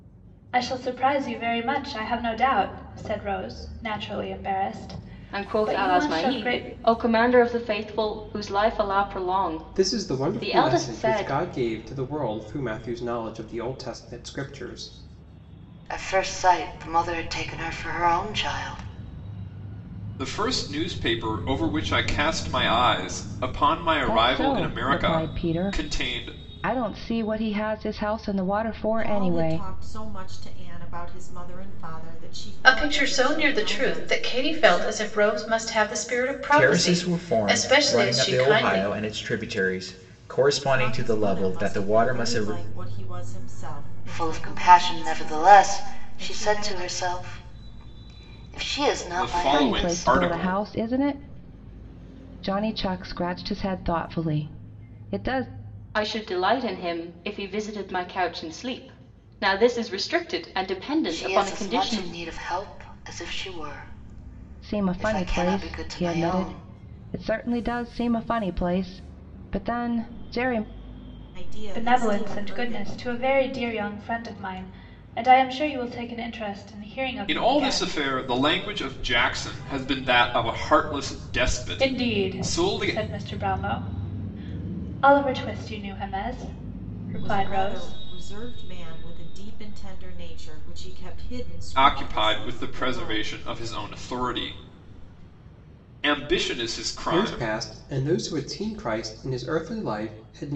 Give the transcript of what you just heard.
"I shall surprise you very much, I have no doubt," said Rose, naturally embarrassed. And quoth Al-Asma'i, "O Commander of the Faithful, whose life Allah prolong." This is the wonderful message which God gave to the world through Matthew's knowledge of the Old Testament scriptures. At first sight, the mother had taken her for her own child. "The first newspaper over which I cast my eyes upon my arrival in America," replied Peter, "contained..." "I don't see what he has his house in the water for anyway." Paul had talked so much to Anne about his mother and father that she... A picture so near the truth that Katie felt as if Rose must have the spirit of prophecy, terraces were formed, especially as she kindly... running up the Ohio and its tributaries, corresponding to the level that the water must have... what he was himself. Full of compassion, nevertheless, she said to herself, "If she is not my own place to build a house, isn't it?" Johnny Chuck scratched his head thoughtfully. "It does. I should delight in him if he visited my couch and sleep. Now this is restricted and dependent upon a condition." She is as much in need of help as if she were. "Seem a funny place," he admitted. "It certainly does seem a funny place. But then, Jerry..." "Benevolence and goodness to a very dear young friend of mine, and I am sure you will take an interest in hearing of him." In all this affair, the language of Jackson has been that of a heartless despot. "Indeed," said Mr. Brownlow. "Oliver Twist you knew him as," replied Rose. "A reserved man with a deep and tender nature which he kept hidden, occupied with the preservation of his own authority. Ambition is his crime." Years passed, and those who had seen Christ in his earthly life had